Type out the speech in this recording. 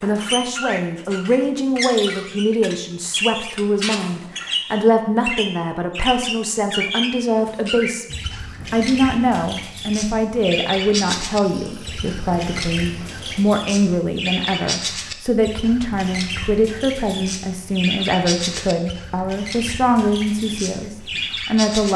when a fresh wave, a raging wave of humiliation swept through his mind, and left nothing there but a personal sense of undeserved abasement. "I do not know, and if I did, I would not tell you," replied the Queen, more angrily than ever, so that King Charming quitted her presence as soon as ever he could. Power was stronger than Soussio's, and that the